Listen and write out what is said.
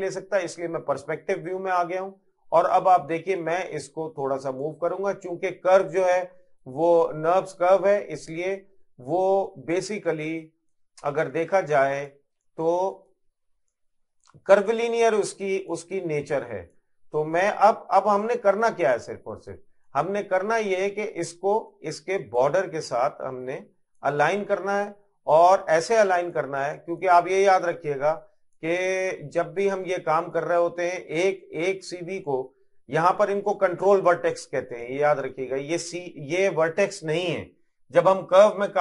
ले सकता, इसलिए मैं पर्सपेक्टिव व्यू में आ गया हूं। और अब आप देखिए मैं इसको थोड़ा सा मूव करूंगा, चूंकि कर्व जो है वो नर्व्स कर्व है, इसलिए वो बेसिकली अगर देखा जाए तो कर्वलिनियर उसकी नेचर है। तो मैं अब हमने करना क्या है, सिर्फ और सिर्फ हमने करना यह है कि इसको इसके बॉर्डर के साथ हमने अलाइन करना है, और ऐसे अलाइन करना है क्योंकि आप ये याद रखिएगा कि जब भी हम ये काम कर रहे होते हैं एक सीबी को, यहां पर इनको कंट्रोल वर्टेक्स कहते हैं, ये याद रखिएगा, ये वर्टेक्स नहीं है। जब हम कर्व में